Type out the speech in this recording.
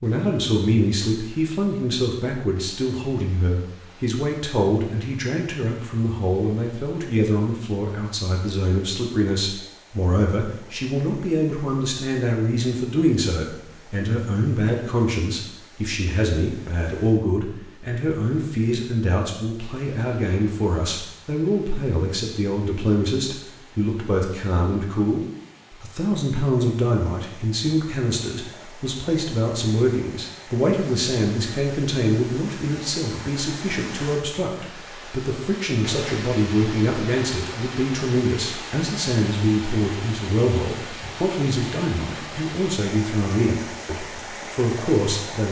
When Adam saw Mimi slip, he flung himself backwards, still holding her. His weight told, and he dragged her up from the hole, and they fell together on the floor outside the zone of slipperiness. Moreover, she will not be able to understand our reason for doing so, and her own bad conscience, if she has any, bad or good, and her own fears and doubts will play our game for us. They were all pale except the old diplomatist, who looked both calm and cool. 1,000 pounds of dynamite in sealed canisters was placed about some workings. The weight of the sand this cave contained would not in itself be sufficient to obstruct, but the friction of such a body working up against it would be tremendous. As the sand is being poured into the well hole, quantities of dynamite can also be thrown in. For of course, that